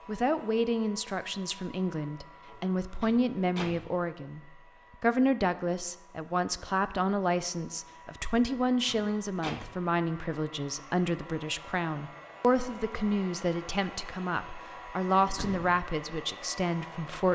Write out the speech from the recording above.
Without waiting instructions from England, and with poignant memory of Oregon, Governor Douglas at once clapped on a licence of 21 shillings a month for mining privileges under the British Crown. A fourth of the canoes that attempt to come up are lost in the rapids which extend from Fort